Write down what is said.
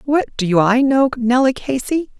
What do I know, Nellie Casey?